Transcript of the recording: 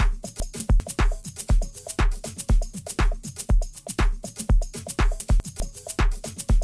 (no speech)